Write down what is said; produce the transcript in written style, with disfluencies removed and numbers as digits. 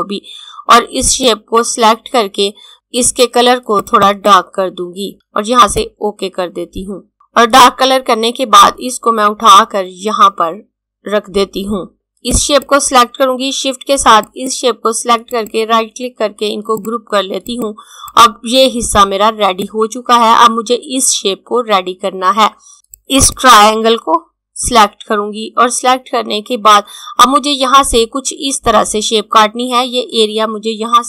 भी, और इस शेप को सिलेक्ट करके इसके कलर को थोड़ा डार्क कर दूंगी और यहाँ से ओके कर देती हूँ। और डार्क कलर करने के बाद इसको मैं उठाकर यहाँ पर रख देती हूँ। इस शेप को सिलेक्ट करूंगी, शिफ्ट के साथ इस शेप को सिलेक्ट करके राइट क्लिक करके इनको ग्रुप कर लेती हूँ। अब ये हिस्सा मेरा रेडी हो चुका है। अब मुझे इस शेप को रेडी करना है। इस ट्रायंगल को सिलेक्ट करूंगी और सिलेक्ट करने के बाद अब मुझे यहाँ से कुछ इस तरह से शेप काटनी है। ये एरिया मुझे यहाँ